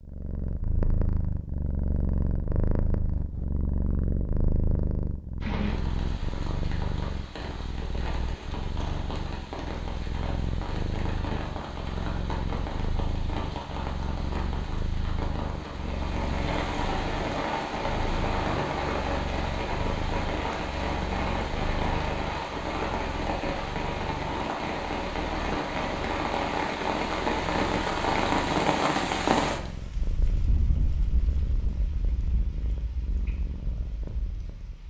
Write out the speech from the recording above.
(no speech)